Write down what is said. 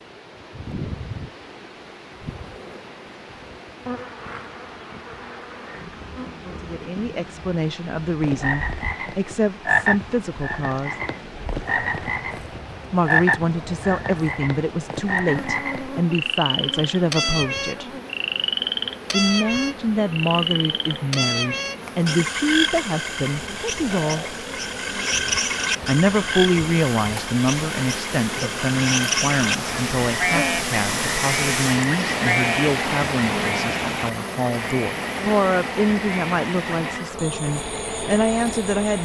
To get any explanation of the reason, except some physical cause. Marguerite wanted to sell everything, but it was too late, and besides, I should have opposed it. Imagine that Marguerite is married and deceives the husband. That is all. I never fully realized the number and extent of feminine requirements until a hack cab deposited my niece and her deal traveling devices by the hall door. Or anything that might look like suspicion, and I answered that I had